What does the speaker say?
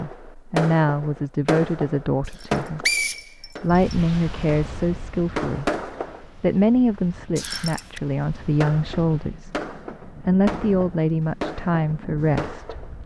and now was as devoted as a daughter to her, lightening her cares so skillfully that many of them slipped naturally onto the young shoulders, and left the old lady much time for rest